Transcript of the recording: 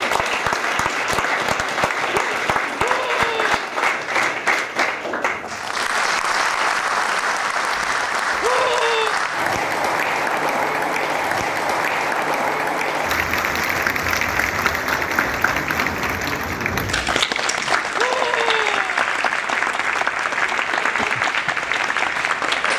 (no speech)